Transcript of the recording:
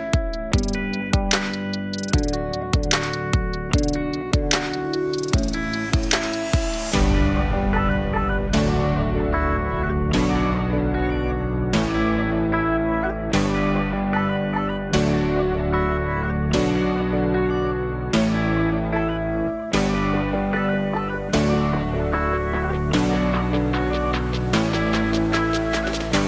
(no speech)